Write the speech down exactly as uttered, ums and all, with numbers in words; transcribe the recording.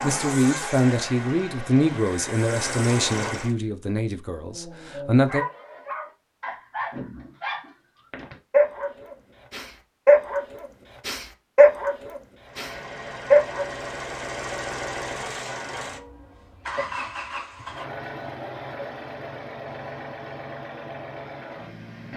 Mister Reid found that he agreed with the Negroes in their estimation of the beauty of the native girls, and that they